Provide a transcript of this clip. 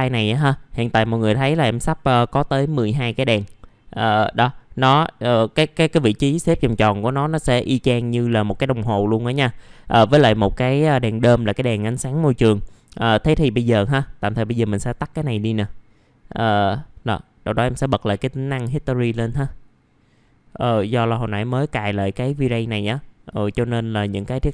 này ha, hiện tại mọi người thấy là em sắp có tới 12 cái đèn. Đó, nó cái vị trí xếp vòng tròn của nó sẽ y chang như là một cái đồng hồ luôn đó nha. Với lại một cái đèn đơm là cái đèn ánh sáng môi trường. Thế thì bây giờ ha, tạm thời bây giờ mình sẽ tắt cái này đi nè. Đầu đó em sẽ bật lại cái tính năng history lên ha. Do là hồi nãy mới cài lại cái V-Ray này á, cho nên là những cái thiết